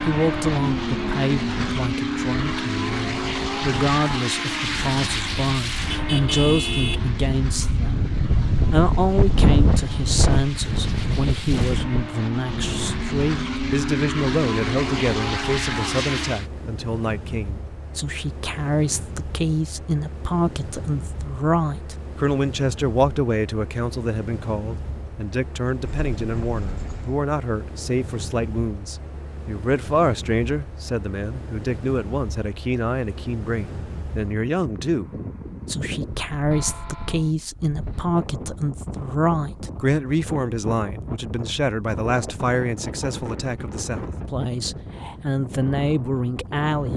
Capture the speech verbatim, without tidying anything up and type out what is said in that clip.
He walked along the pavement like a drunken man, regardless of the passers-by, and jostling against them, and only came to his senses when he was in the next street. His division alone had held together in the face of the southern attack until night came. So she carries the keys in a pocket on the right. Colonel Winchester walked away to a council that had been called, and Dick turned to Pennington and Warner, who were not hurt, save for slight wounds. "You've rid far, stranger," said the man, who Dick knew at once had a keen eye and a keen brain. "And you're young, too." So she carries the keys in a pocket on the right. Grant reformed his line, which had been shattered by the last fiery and successful attack of the South. Place and the neighboring alley